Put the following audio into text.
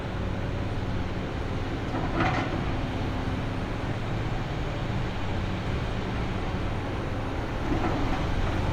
(no speech)